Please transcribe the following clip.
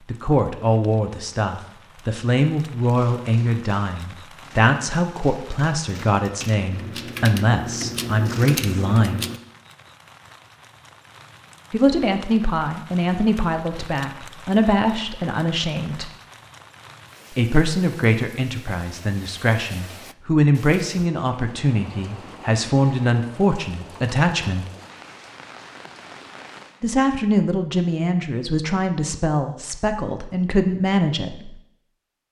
The court all wore the stuff, the flame of royal anger dying. That's how court plaster got its name, unless I'm greatly lying. He looked at Anthony Pye, and Anthony Pye looked back, unabashed and unashamed. A person of greater enterprise than discretion, who in embracing an opportunity has formed an unfortunate attachment. This afternoon little Jimmy Andrews was trying to spell speckled and couldn't manage it.